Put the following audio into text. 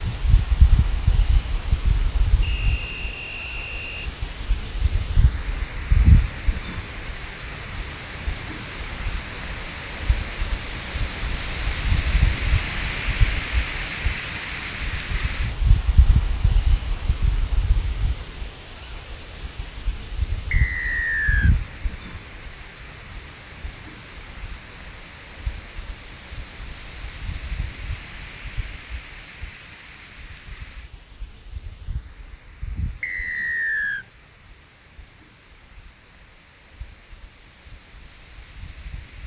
(no speech)